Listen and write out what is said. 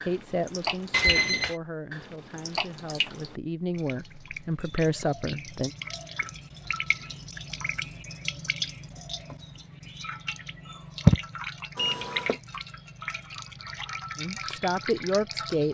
Kate sat looking straight before her until time to help with the evening work and prepare supper. Then stopped at York's gate